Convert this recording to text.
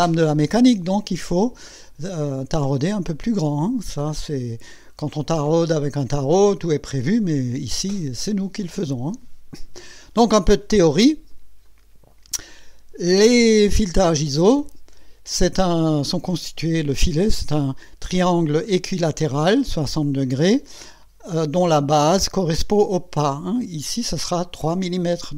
De la mécanique, donc il faut tarauder un peu plus grand. Hein. Ça, c'est quand on taraude avec un tarot, tout est prévu, mais ici, c'est nous qui le faisons. Hein. Donc un peu de théorie. Les filetages ISO, sont constitués, le filet, c'est un triangle équilatéral, 60 degrés, dont la base correspond au pas. Hein. Ici, ce sera 3 mm